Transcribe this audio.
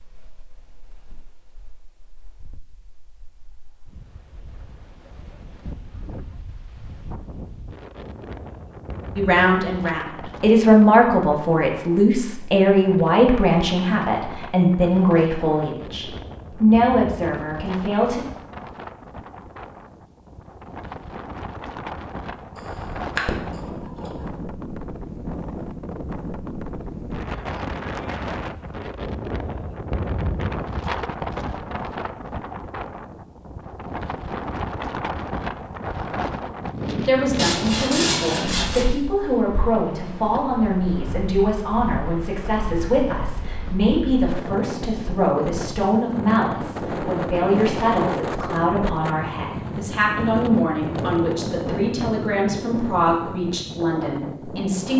Round and round. It is remarkable for its loose, airy, wide-branching habit and thin gray foliage. No observer can fail to There was nothing to wait for. The people who are prone to fall on their knees and do us honor when success is with us may be the first to throw the stone of malice when failure settles its cloud upon our head. This happened on the morning on which the 3 telegrams from Prague reached London. Instinctively